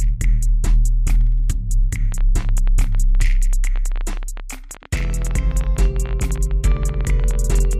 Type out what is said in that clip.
(no speech)